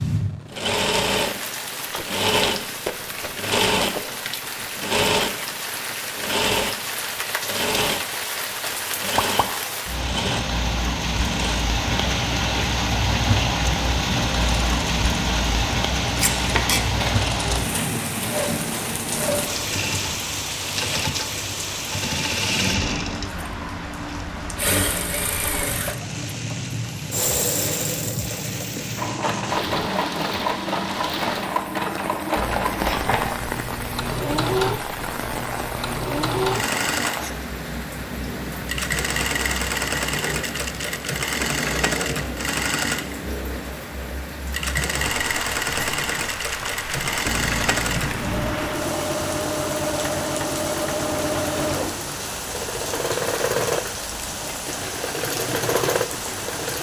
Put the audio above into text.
(no speech)